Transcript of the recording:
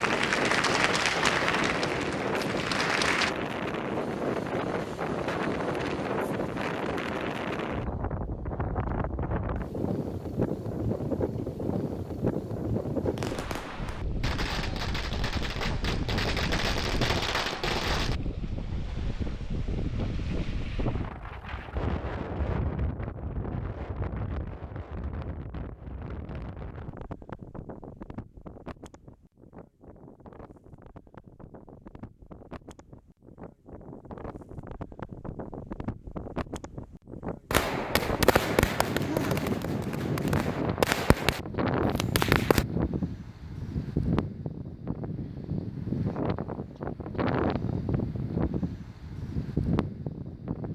(no speech)